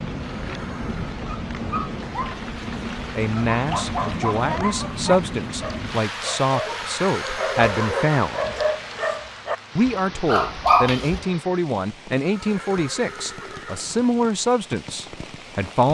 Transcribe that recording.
A mass of gelatinous substance, like soft soap, had been found. We are told that in 1841 and 1846, a similar substance had fallen